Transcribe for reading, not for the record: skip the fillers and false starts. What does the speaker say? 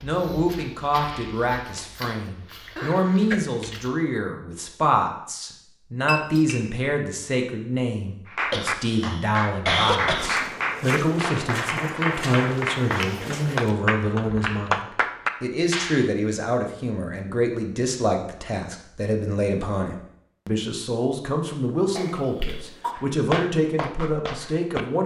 No whooping cough did rack his frame, nor measles drear with spots. Not these impaired the sacred name of Stephen Dowling Potts. Medical assistants after a time in the surgery turning it over a little in his mind. It is true that he was out of humor and greatly disliked the task that had been laid upon him. Vicious Souls comes from the Wilson Coal Pits, which have undertaken to put up a stake of